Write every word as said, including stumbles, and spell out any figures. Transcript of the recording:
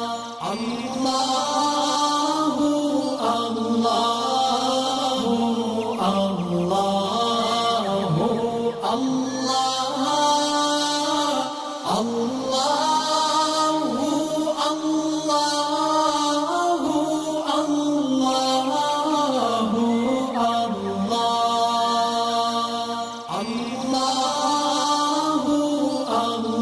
(no speech)